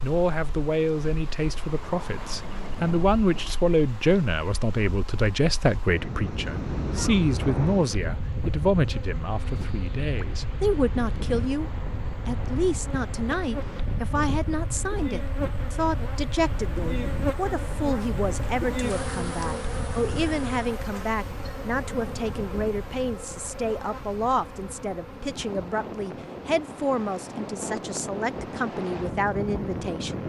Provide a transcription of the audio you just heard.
nor have the whales any taste for the prophets, and the one which swallowed Jonah was not able to digest that great preacher. Seized with nausea, it vomited him after 3 days. They would not kill you. At least not tonight, if I had not signed it. Thought dejectedly, what a fool he was ever to have come back, or even having come back, not to have taken greater pains to stay up aloft instead of pitching abruptly head foremost into such a select company without an invitation.